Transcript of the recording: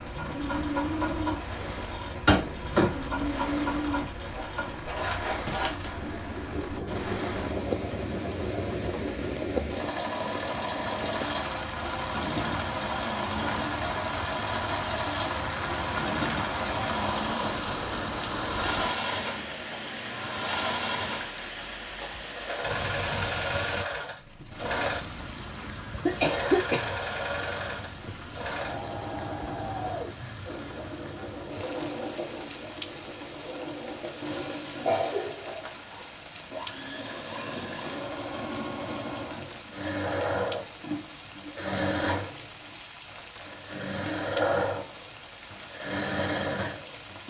(no speech)